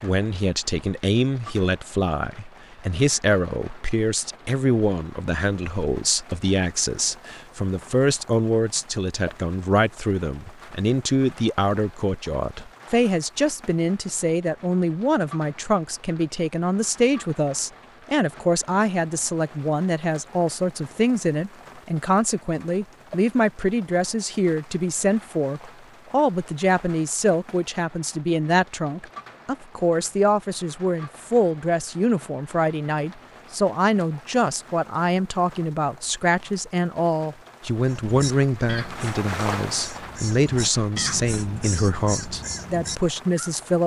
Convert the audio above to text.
When he had taken aim, he let fly, and his arrow pierced every one of the handle holes of the axes, from the first onwards till it had gone right through them, and into the outer courtyard. Faye has just been in to say that only one of my trunks can be taken on the stage with us, and of course I had to select one that has all sorts of things in it, and consequently leave my pretty dresses here to be sent for, all but the Japanese silk, which happens to be in that trunk. Of course, the officers were in full dress uniform Friday night, so I know just what I am talking about, scratches and all. She went wandering back into the house and made her sons saying in her heart, "That pushed Mrs. Phillips